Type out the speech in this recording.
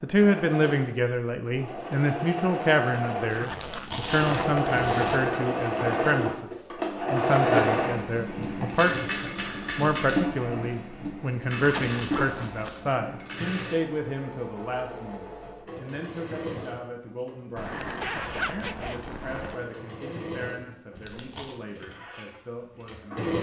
The two had been living together lately in this mutual cavern of theirs, the Colonel sometimes referred to as their premises, and sometimes as their apartment, more particularly when conversing with persons outside. He stayed with him till the last moment, and then took up a job at the Golden Briar. Apparently was surprised by the continued barrenness of their mutual labors, as Philip was not.